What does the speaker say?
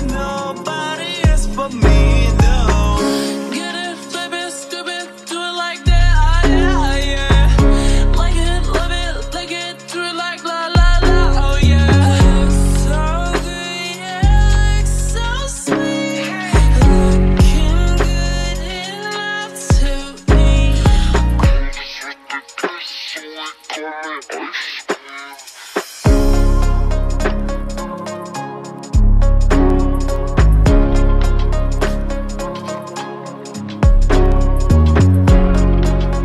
Nobody is for me, no. Get it, flip it, scoop it, do it like that, yeah. Like it, love it, lick it, do it like la la la, oh yeah. So good, yeah, like so sweet. Looking good enough to eat.